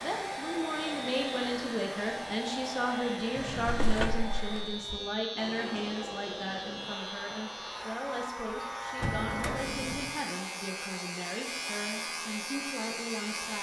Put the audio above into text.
Then, one morning, the maid went in to wake her, and she saw her dear sharp nose and chin against the light, and her hands like that in front of her, and, well, I suppose she had gone home like things in heaven, dear cousin Mary, her and too politely alongside.